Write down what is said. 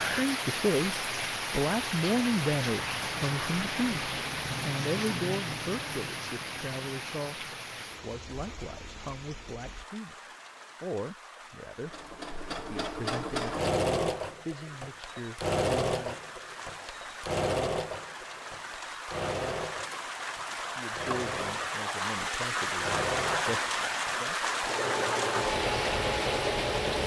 Strange to say, black mourning banners hung from the trees, and every door and birthday which travelers saw was likewise hung with black streamers, or, rather, he is presented with a fizzing mixture of he observed them as a many possible